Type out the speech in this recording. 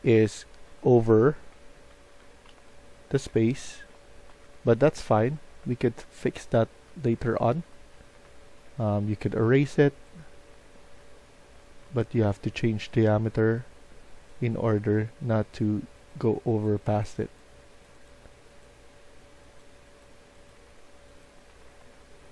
is over the space, but that's fine. We could fix that later on. You could erase it, but you have to change diameter in order not to go over past it.